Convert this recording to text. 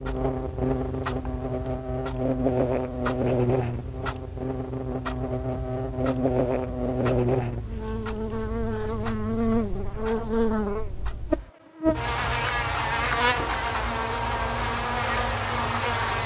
(no speech)